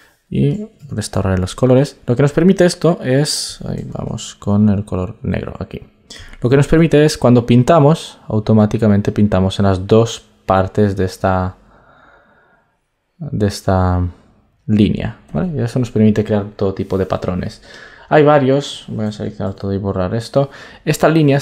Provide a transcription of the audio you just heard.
Y restaurar los colores. Lo que nos permite esto es... Ahí vamos con el color negro aquí. Lo que nos permite es cuando pintamos, automáticamente pintamos en las dos partes de esta línea, ¿vale? Y eso nos permite crear todo tipo de patrones. Hay varios, voy a seleccionar todo y borrar esto. Estas líneas